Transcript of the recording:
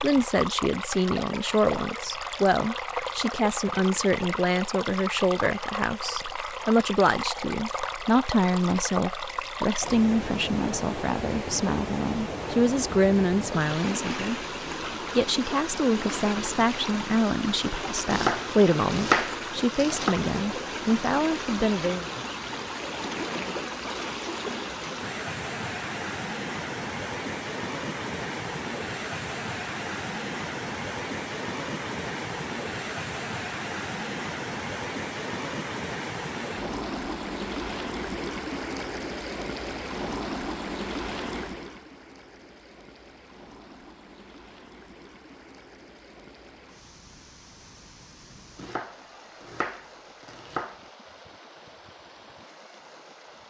Lynn said she had seen you on the shore once. Well, she cast an uncertain glance over her shoulder at the house. I'm much obliged to you. Not tiring myself. Resting and refreshing myself, rather, smiled Helen. She was as grim and unsmiling as ever. Yet she cast a look of satisfaction on Alan as she passed out. Wait a moment. She faced him again, and if Alan had been available...